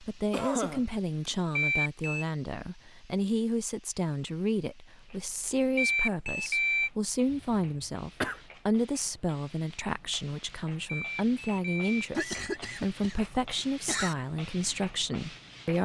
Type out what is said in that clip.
But there is a compelling charm about the Orlando, and he who sits down to read it with serious purpose will soon find himself under the spell of an attraction which comes from unflagging interest and from perfection of style and construction.